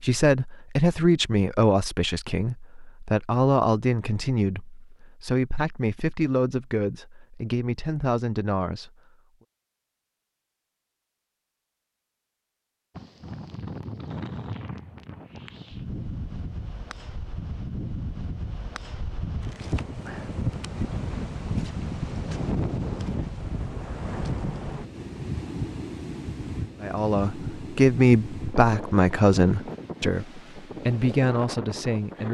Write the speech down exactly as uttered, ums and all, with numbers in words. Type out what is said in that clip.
She said, "It hath reached me, O auspicious king," that Ala al-Din continued. So he packed me fifty loads of goods, and gave me ten thousand dinars. By Allah, give me back my cousin, and began also to sing and